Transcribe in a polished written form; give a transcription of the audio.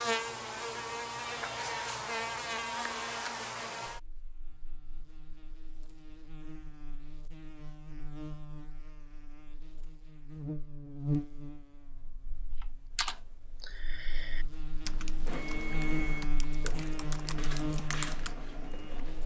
(no speech)